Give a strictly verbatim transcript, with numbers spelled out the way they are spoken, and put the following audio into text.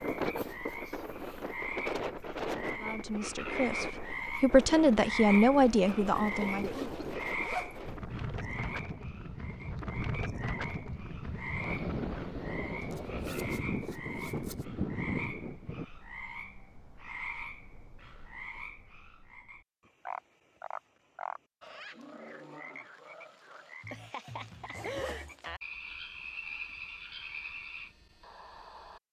Aloud to Mister Crisp, who pretended that he had no idea who the author might be.